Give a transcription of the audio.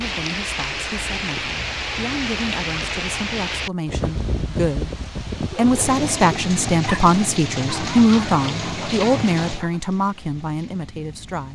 When his thoughts, he said nothing, beyond giving utterance to the simple exclamation, "Good." And with satisfaction stamped upon his features, he moved on, the old mare appearing to mock him by an imitative stride.